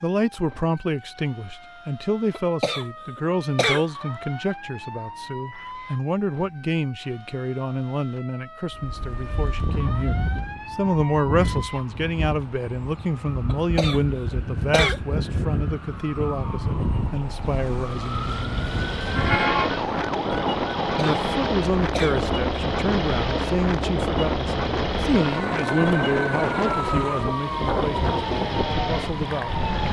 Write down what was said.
The lights were promptly extinguished. Until they fell asleep, the girls indulged in conjectures about Sue and wondered what games she had carried on in London and at Christminster before she came here. Some of the more restless ones getting out of bed and looking from the mullioned windows at the vast west front of the cathedral opposite and the spire rising behind. When her foot was on the terrace step, she turned round, saying that she'd forgotten something. Seeing, as women do, how helpless he was in making the place possible, she bustled about.